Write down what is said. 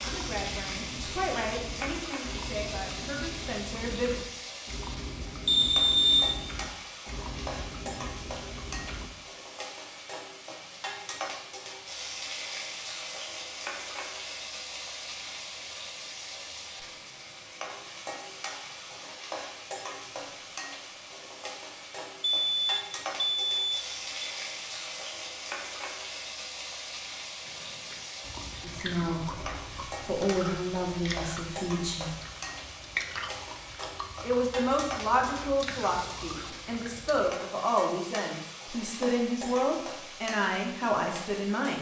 Right, right. Quite right. Anything to say about Herbert Spencer, Now for all her loveliness of feature. It was the most logical philosophy, and bespoke of all loose ends. He stood in his world, and I how I stood in mine.